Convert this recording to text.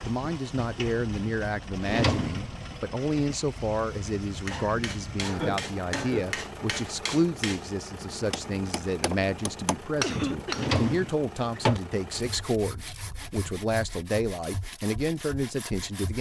The mind does not err in the mere act of imagining, but only insofar as it is regarded as being without the idea, which excludes the existence of such things as it imagines to be present to it. And here told Thompson to take 6 chords, which would last till daylight, and again turned his attention to the game.